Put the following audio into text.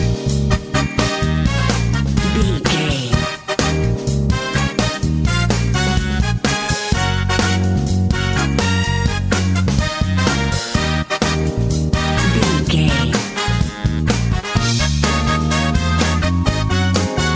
(no speech)